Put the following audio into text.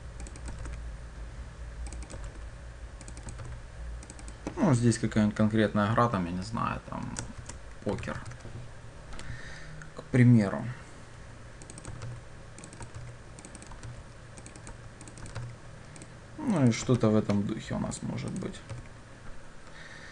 Ну, здесь какая-нибудь конкретная игра, там, я не знаю, там, покер, к примеру. Ну и что-то в этом духе у нас может быть.